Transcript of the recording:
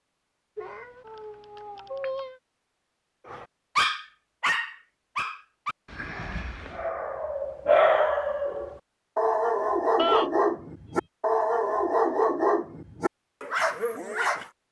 (no speech)